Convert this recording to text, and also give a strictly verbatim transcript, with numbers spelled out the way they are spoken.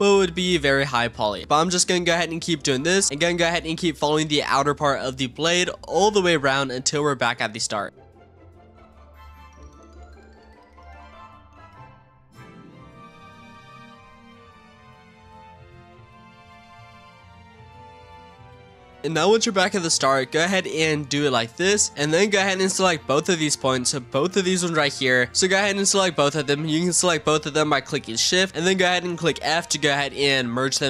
but it would be very high poly. But I'm just gonna go ahead and keep doing this and gonna go ahead and keep following the outer part of the blade all the way around until we're back at the start. And now once you're back at the start, go ahead and do it like this, and then go ahead and select both of these points, so both of these ones right here. So go ahead and select both of them. You can select both of them by clicking shift, and then go ahead and click F to go ahead and merge them